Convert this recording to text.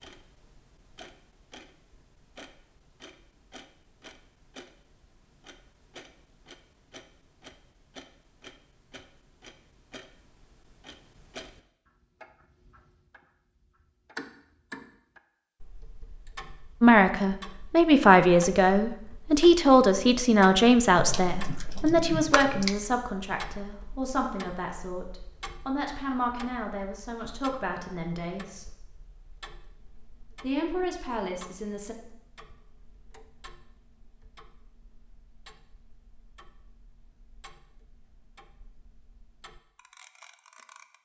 America, maybe 5 years ago, and he told us he'd seen our James out there, and that he was working as a subcontractor, or something of that sort, on that Panama Canal there was so much talk about in them days. The Emperor's Palace is in the